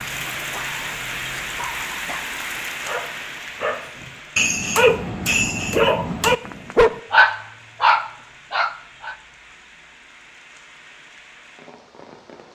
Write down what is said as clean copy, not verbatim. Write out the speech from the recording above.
(no speech)